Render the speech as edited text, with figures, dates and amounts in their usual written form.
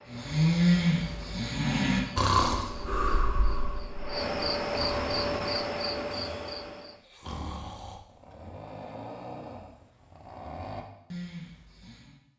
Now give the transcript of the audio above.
(no speech)